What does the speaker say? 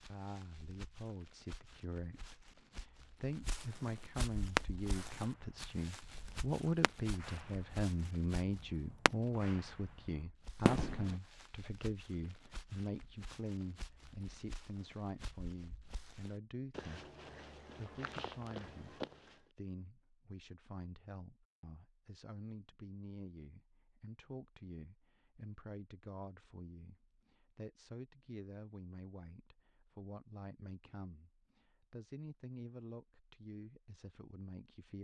Leopold, said the curate. Think of my coming to you comforts you. What would it be to have him who made you always with you? Ask him to forgive you and make you clean and set things right for you. And I do think if we could find him, then we should find help. Is only to be near you and talk to you and pray to God for you, that so together we may wait for what light may come. Does anything ever look to you as if it would make you feel